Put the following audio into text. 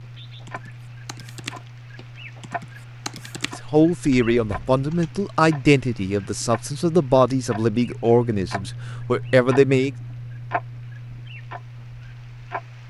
His whole theory on the fundamental identity of the substance of the bodies of living organisms, wherever they may